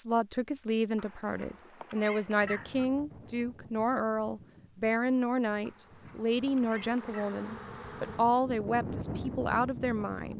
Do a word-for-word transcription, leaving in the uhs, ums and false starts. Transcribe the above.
Launcelot took his leave and departed, and there was neither king, duke, nor earl, baron nor knight, lady nor gentlewoman, but all they wept as people out of their mind.